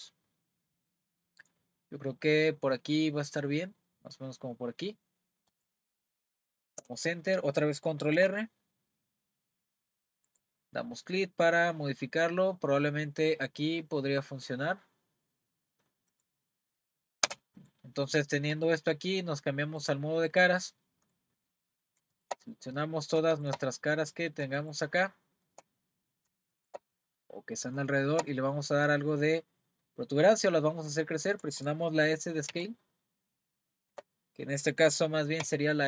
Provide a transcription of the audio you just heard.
Yo creo que por aquí va a estar bien. Más o menos como por aquí. Damos Enter. Otra vez Control R. Damos clic para modificarlo. Probablemente aquí podría funcionar. Entonces, teniendo esto aquí, nos cambiamos al modo de caras. Seleccionamos todas nuestras caras que tengamos acá. O que están alrededor. Y le vamos a dar algo de protuberancia o las vamos a hacer crecer. Presionamos la S de Scale. Que en este caso más bien sería la